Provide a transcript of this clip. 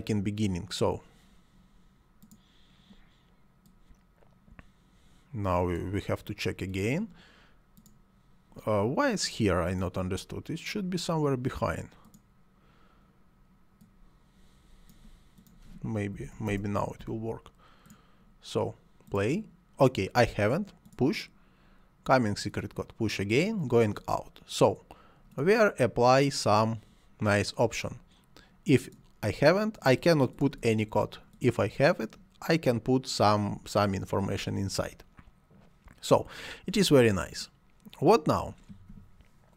in beginning. So now we have to check again. Why is here? I not understood. It should be somewhere behind. Maybe now it will work. So play. Okay, I haven't. Push. Coming secret code. Push again. Going out. So we are apply some nice option. If I haven't, I cannot put any code. If I have it, I can put some information inside. So it is very nice. What now?